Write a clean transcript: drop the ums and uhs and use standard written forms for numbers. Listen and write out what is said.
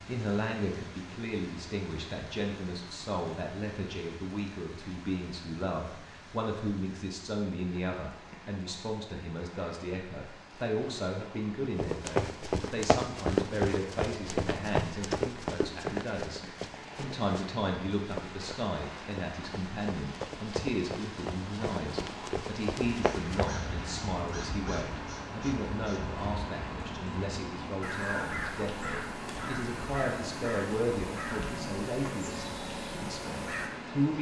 In her language it could be clearly distinguished that gentleness of soul, that lethargy of the weaker of two beings who love, one of whom exists only in the other, and responds to him as does the echo. They also have been good in their day. They sometimes bury their faces in their hands and think of those happy days. From time to time he looked up at the sky, then at his companion, and tears glittered in his eyes. But he heeded them not and smiled as he wept. I do not know who asked that question, unless it was Voltaire on his deathbed. It is a cry of despair worthy of a poet, so atheist. Who will be